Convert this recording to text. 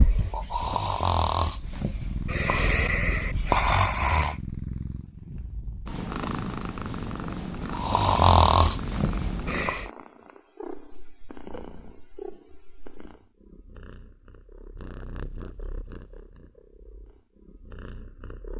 (no speech)